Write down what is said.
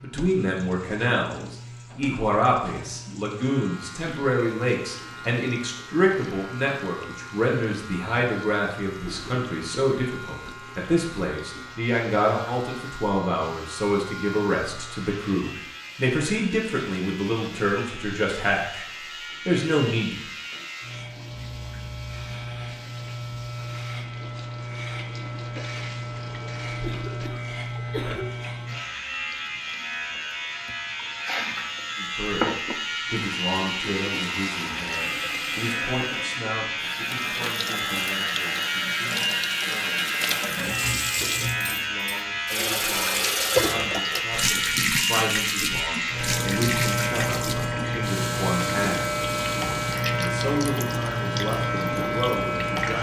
Between them were canals, iguarapes, lagoons, temporary lakes, and an inextricable network which renders the hydrography of this country so difficult. At this place, the jangada halted for 12 hours so as to give a rest to the crew. They proceed differently with the little turtles which are just hatched. There's no need. With his long tail and drooping hair, and his pointed snout, with his pointed and reaching south from the fingers of one hand. And so little time is left in the road.